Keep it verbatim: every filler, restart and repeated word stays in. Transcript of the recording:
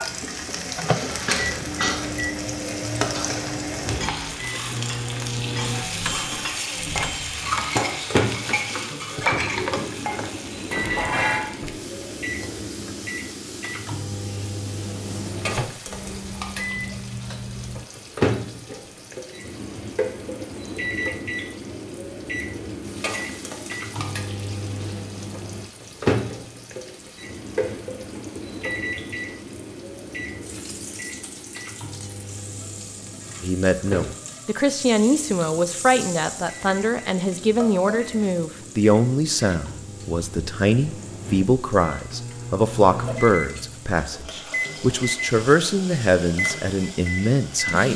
He meant no. The Cristianissimo was frightened at that thunder and has given the order to move. The only sound was the tiny, feeble cries of a flock of birds of passage, which was traversing the heavens at an immense height.